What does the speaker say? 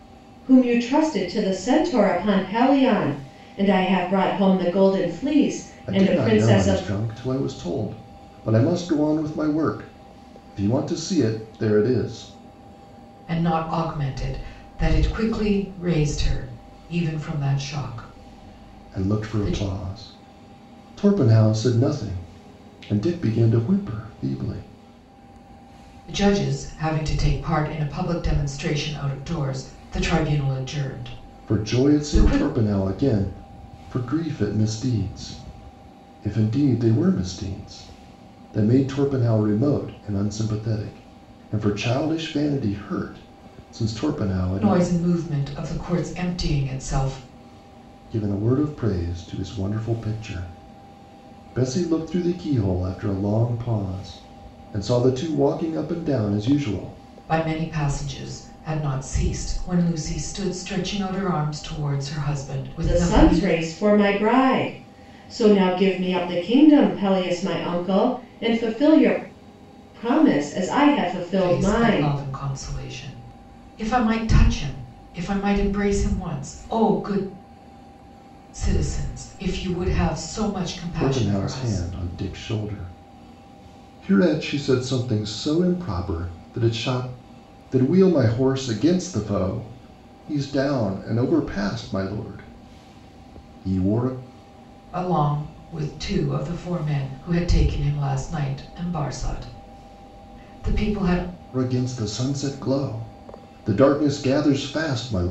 whom you trusted to the centaur upon Pelion, and I have brought home the golden fleece and the princess of... I did not know I was drunk till I was told, but I must go on with my work. If you want to see it, there it is. And not augmented, that it quickly raised her, even from that shock. And looked for applause. Torpenhow said nothing, and Dick began to whimper feebly. The judges, having to take part in a public demonstration out of doors, the tribunal adjourned. For joy at seeing Torpenhow again, for grief at misdeeds. If indeed they were misdeeds, that made Torpenhow remote and unsympathetic, and for childish vanity hurt, since Torpenhow had noise and movement of the court's emptying itself, given a word of praise to his wonderful picture. Bessie looked through the keyhole after a long pause, and saw the two walking up and down as usual. By many passages had not ceased when Lucy stood stretching out her arms towards her husband with the sun's rays for my bride. So now give me up the kingdom, Peleus my uncle, and fulfill your promise as I have fulfilled mine. Love and consolation. If I might touch him, if I might embrace him once, oh good citizens, if you would have so much compassion for us. Torpenhow's hand on Dick's shoulder. Hereat she said something so improper that it shot, that wheel my horse against the foe. He's down and overpast, my lord. He wore along with 2 of the 4 men who had taken him last night and Barsad. The people had against the sunset glow. The darkness gathers fast, my lord.